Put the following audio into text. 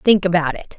Think about it.